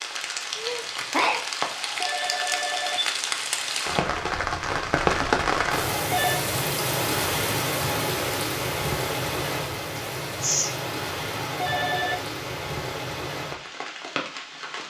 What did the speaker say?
(no speech)